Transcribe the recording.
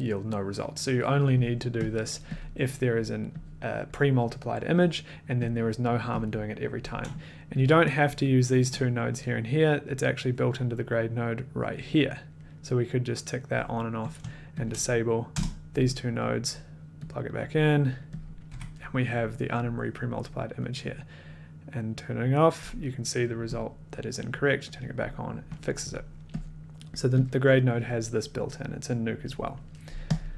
yield no results. So you only need to do this if there is a pre-multiplied image, and then there is no harm in doing it every time. And you don't have to use these two nodes here and here. It's actually built into the grade node right here. So we could just tick that on and off and disable these two nodes, plug it back in, and we have the unMRE pre-multiplied image here. And turning it off, you can see the result that is incorrect. Turning it back on, it fixes it. So the grade node has this built in. It's in Nuke as well.